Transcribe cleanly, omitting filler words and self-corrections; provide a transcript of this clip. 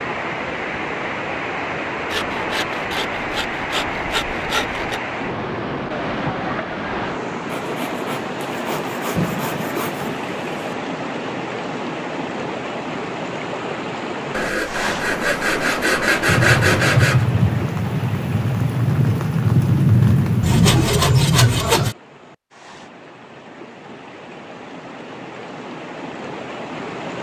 (no speech)